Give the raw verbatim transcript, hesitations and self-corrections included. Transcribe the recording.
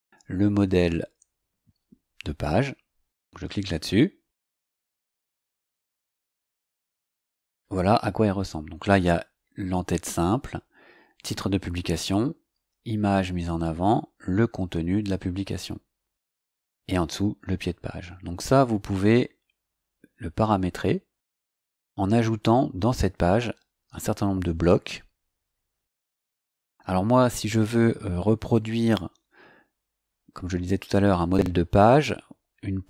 le modèle de page. Je clique là-dessus. Voilà à quoi il ressemble. Donc là, il y a l'entête simple, titre de publication, image mise en avant, le contenu de la publication. Et en dessous, le pied de page. Donc ça, vous pouvez le paramétrer en ajoutant dans cette page un certain nombre de blocs. Alors moi, si je veux reproduire, comme je le disais tout à l'heure, un modèle de page, une